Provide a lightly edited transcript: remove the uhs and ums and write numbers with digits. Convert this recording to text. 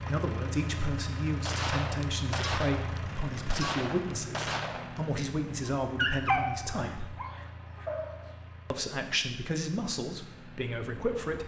In other words, each person yields to temptation to prey upon his particular weaknesses, and what his weaknesses are will depend upon his type. Loves action because his muscles, being over-equipped for it,